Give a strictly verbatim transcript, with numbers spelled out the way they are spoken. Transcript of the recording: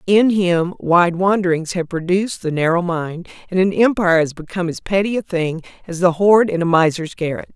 In him, wide wanderings have produced the narrow mind, and an empire has become as petty a thing as the hoard in a miser's garret.